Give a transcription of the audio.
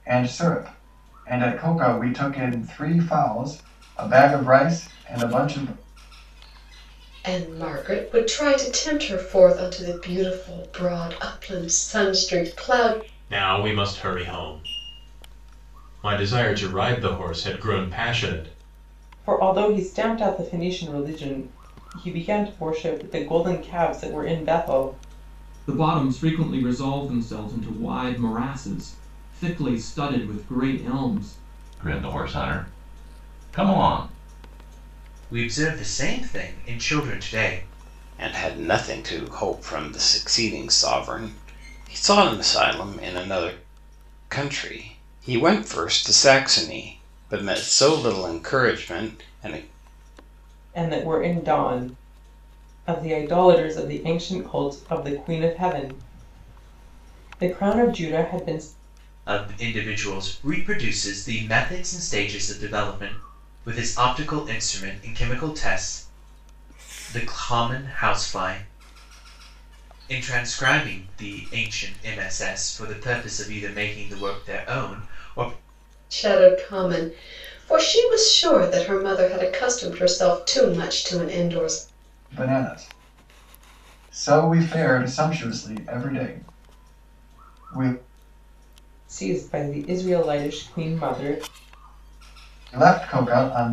and syrup. And at Coca we took in 3 fowls, a bag of rice, and a bunch of... And Margaret would try to tempt her forth onto the beautiful, broad, upland, sun-streaked cloud. Now we must hurry home. My desire to ride the horse had grown passionate. For although he stamped out the Phoenician religion, he began to worship the golden calves that were in Bethel. The bottoms frequently resolved themselves into wide morasses, thickly studded with great elms, grinned the horse hunter. Come along. We observe the same thing in children today. And had nothing to hope from the succeeding sovereign. He sought an asylum in another country. He went first to Saxony, but met so little encouragement and that were in dawn of the idolaters of the ancient cult of the Queen of Heaven. The crown of Judah had been of individuals reproduces the methods and stages of development with its optical instrument and chemical tests, the common housefly. In transcribing the ancient MSS for the purpose of either making the work their own or shadowed Common, for she was sure that her mother had accustomed herself too much to an indoors bananas. So we fared sumptuously every day. We seized by the Israelitish Queen Mother left Coca on